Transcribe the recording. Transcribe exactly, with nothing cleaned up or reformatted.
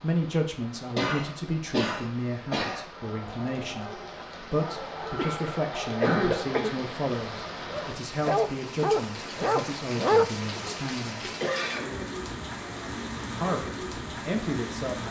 Many judgments are admitted to be true from mere habit or inclination, but, because reflection never precedes nor follows, it is held to be a judgment that has its origin in the understanding. However, empathy itself